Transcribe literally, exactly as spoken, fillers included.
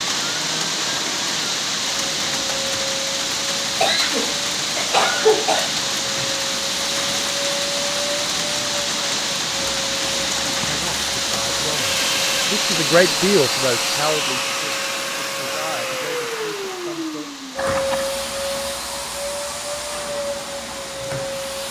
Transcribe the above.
This is a great deal for those cowardly